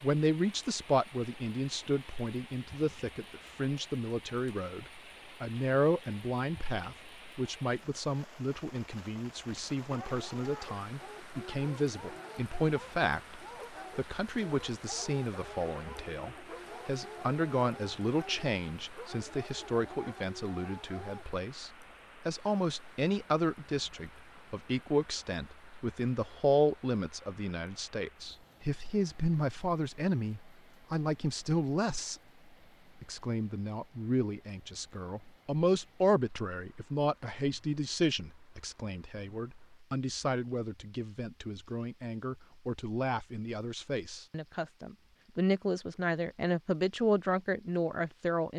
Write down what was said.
When they reached the spot where the Indians stood pointing into the thicket that fringed the military road, a narrow and blind path, which might with some little inconvenience receive one person at a time, became visible. In point of fact, the country which is the scene of the following tale has undergone as little change since the historical events alluded to had place as almost any other district of equal extent within the whole limits of the United States. "If he has been my father's enemy, I like him still less," exclaimed the now really anxious girl. "A most arbitrary, if not a hasty decision," exclaimed Hayward, undecided whether to give vent to his growing anger or to laugh in the other's face. Of custom, but Nicholas was neither an habitual drunkard nor a thorough